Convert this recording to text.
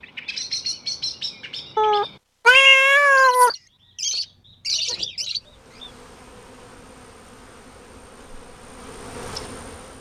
(no speech)